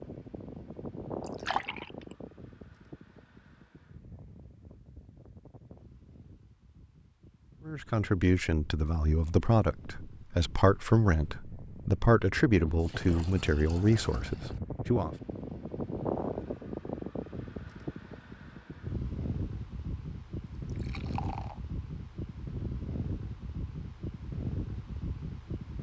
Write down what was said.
Owner's contribution to the value of the product, as part from rent, the part attributable to material resources. Too often.